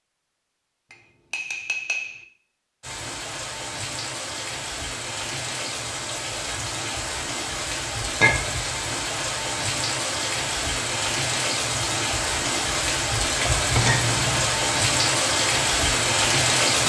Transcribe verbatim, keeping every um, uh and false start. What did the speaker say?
(no speech)